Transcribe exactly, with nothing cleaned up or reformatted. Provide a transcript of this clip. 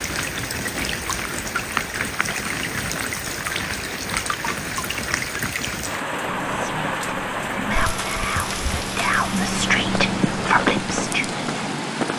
Down the street from Lip Student.